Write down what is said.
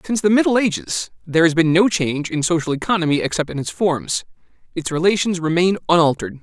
Since the Middle Ages, there has been no change in social economy except in its forms. Its relations remain unaltered.